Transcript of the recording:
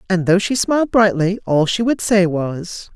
And though she smiled brightly, all she would say was,